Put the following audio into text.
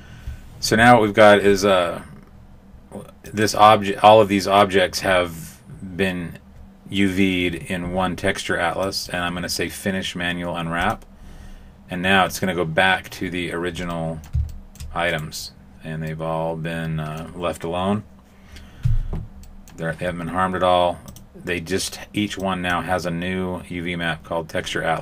So now what we've got is this object. All of these objects have been UV'd in one texture atlas, and I'm going to say finish manual unwrap, and now it's going to go back to the original items, and they've all been left alone. They haven't been harmed at all. They just, each one now has a new UV map called texture atlas.